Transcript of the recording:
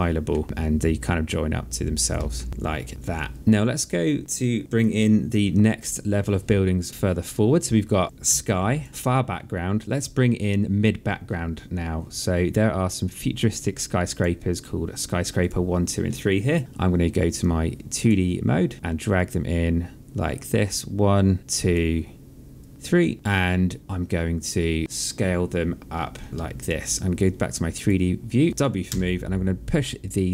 compilable, and they kind of join up to themselves like that. Now let's go to bring in the next level of buildings further forward. So we've got sky, far background. Let's bring in mid background now. So there are some futuristic skyscrapers called skyscraper 1, 2, and 3 here. I'm going to go to my 2D mode and drag them in like this, 1, 2, 3, and I'm going to scale them up like this. I'm going back to my 3D view, W for move, and I'm going to push these